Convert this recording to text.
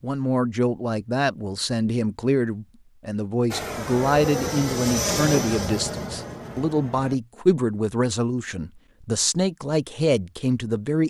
One more jolt like that will send him clear to, and the voice glided into an eternity of distance. The little body quivered with resolution. The snake-like head came to the very